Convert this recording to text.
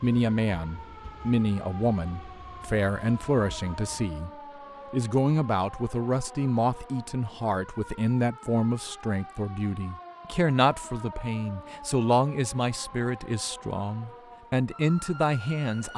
many a man, many a woman, fair and flourishing to see, is going about with a rusty, moth-eaten heart within that form of strength or beauty. Care not for the pain, so long as my spirit is strong, and into thy hands